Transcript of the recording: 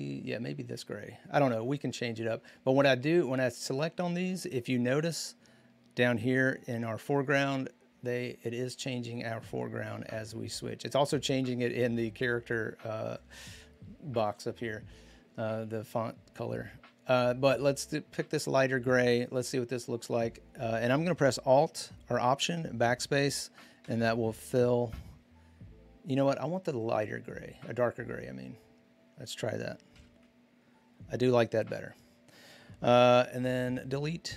yeah, maybe this gray. I don't know. We can change it up. But what I do when I select on these, if you notice down here in our foreground, it is changing our foreground as we switch. It's also changing it in the character box up here, the font color. But let's pick this lighter gray. Let's see what this looks like. And I'm going to press Alt or Option, backspace, and that will fill. You know what? I want the lighter gray, a darker gray, I mean. Let's try that. I do like that better. And then delete.